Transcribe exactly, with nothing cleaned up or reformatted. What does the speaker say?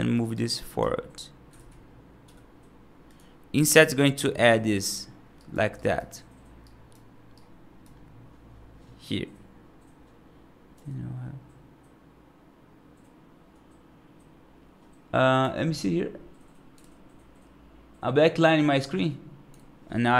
and move this forward. Inset is going to add this like that here. You know, uh, let me see here. A black line in my screen, and now